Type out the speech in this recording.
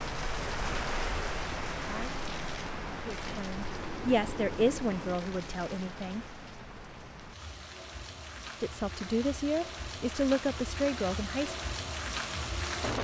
He explained. Yes, there is one girl who would tell anything. Itself to do this year is to look up the stray girls in high school.